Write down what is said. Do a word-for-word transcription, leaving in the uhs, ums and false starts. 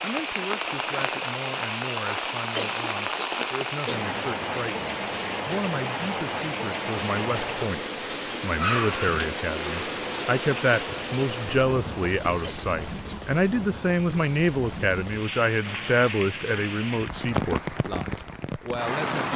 I meant to work this racket more and more as time went on, if nothing had proved frightening. One of my deepest secrets was my West Point, my military academy. I kept that most jealously out of sight. And I did the same with my naval academy, which I had established at a remote seaport. Well, let's not